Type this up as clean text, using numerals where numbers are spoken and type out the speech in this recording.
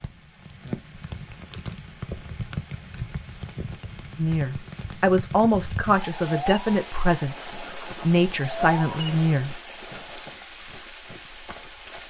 Near. I was almost conscious of a definite presence. Nature silently near.